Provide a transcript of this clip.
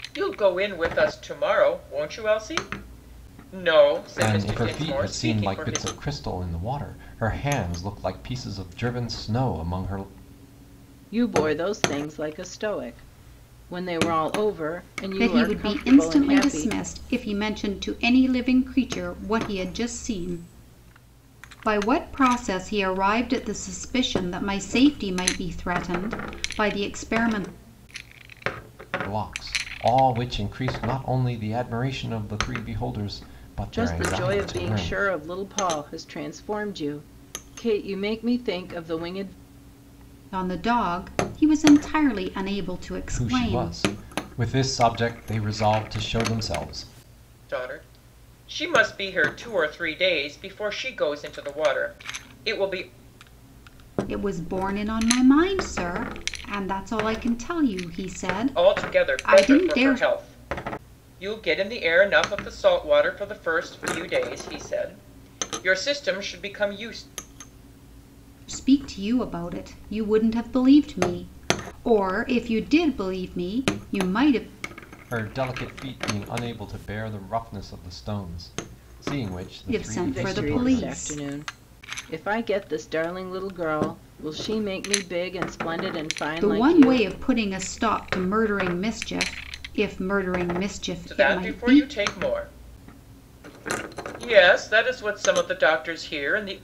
You'll go in with us tomorrow, won't you, Elsie? No, said Mr. Dinsmore. And if her feet had seemed like bits of crystal in the water, her hands looked like pieces of driven snow among her... You bore those things like a stoic. When they were all over, and you were comfortable and happy... That he would be instantly dismissed if he mentioned to any living creature what he had just seen. By what process he arrived at the suspicion that my safety might be threatened by the experiment... Blocks, all which increased not only the admiration of the three beholders, but their anxiety. Just the joy of being sure of little Paul has transformed you. Kate, you make me think of the winged... On the dog, he was entirely unable to explain who she was. With this subject, they resolved to show themselves. Daughter, she must be here 2 or 3 days before she goes into the water. It will be... It was borne in on my mind, sir, and that's all I can tell you, he said. Altogether better for her health. You'll get in the air enough of the salt water for the first few days, he said. Your system should become used... Speak to you about it, you wouldn't have believed me. Or, if you did believe me, you might have... Her delicate feet being unable to bear the roughness of the stones, seeing which the three sent for the police. This afternoon. If I get this darling little girl, will she make me big and splendid and fine like you? The one way of putting a stop to murdering mischief, if murdering mischief it might be... before you take more. Yes, that is what some of the doctors here and the...